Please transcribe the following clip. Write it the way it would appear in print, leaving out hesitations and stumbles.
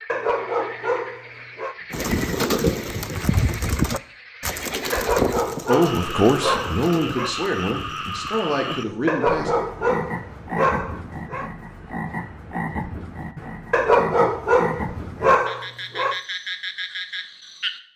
Oh, of course, no one could swear to him, and Starlight could have ridden past him.